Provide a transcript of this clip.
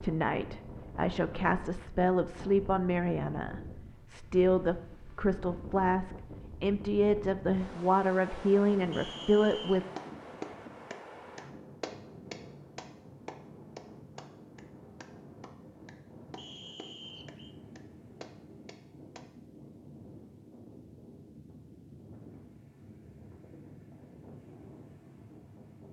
Tonight, I shall cast a spell of sleep on Mariana, steal the crystal flask, empty it of the water of healing, and refill it with